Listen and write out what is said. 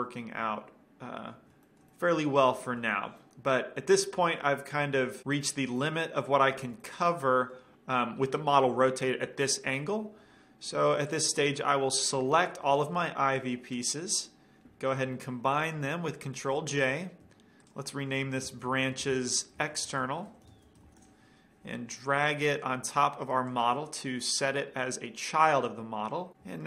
working out fairly well for now. But at this point, I've kind of reached the limit of what I can cover with the model rotated at this angle. So at this stage, I will select all of my Ivy pieces, go ahead and combine them with Control J. Let's rename this Branches External and drag it on top of our model to set it as a child of the model. And